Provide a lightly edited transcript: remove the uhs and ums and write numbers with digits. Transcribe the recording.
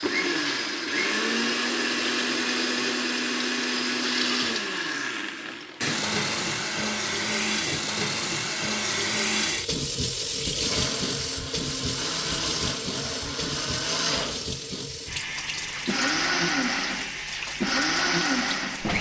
(no speech)